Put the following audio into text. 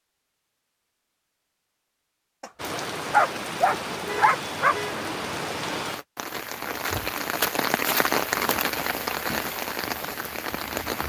(no speech)